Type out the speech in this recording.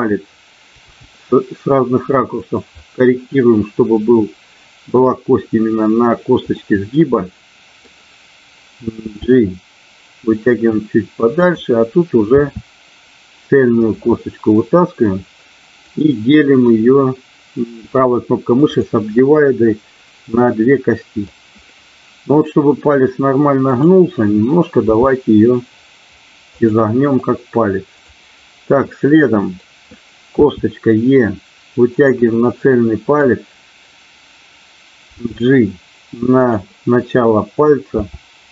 палец с разных ракурсов корректируем, чтобы была кость именно на косточке сгиба. G вытягиваем чуть подальше, а тут уже цельную косточку вытаскиваем и делим ее правой кнопкой мыши с обдивайдой на две кости. Но вот чтобы палец нормально гнулся, немножко давайте ее изогнем как палец. Так, следом косточка Е вытягиваем на цельный палец, G на начало пальца,